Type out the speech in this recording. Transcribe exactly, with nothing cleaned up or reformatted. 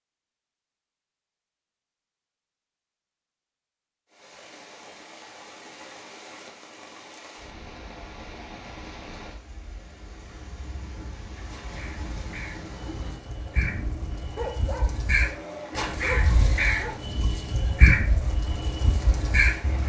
(no speech)